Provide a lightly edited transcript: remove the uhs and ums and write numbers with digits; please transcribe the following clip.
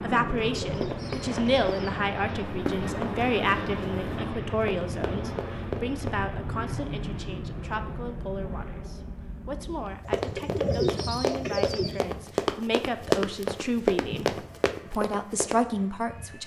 Evaporation, which is nil in the high Arctic regions and very active in the equatorial zones, brings about a constant interchange of tropical and polar waters. What's more, I've detected those falling and rising currents that make up the ocean's true breathing. Point out the striking parts which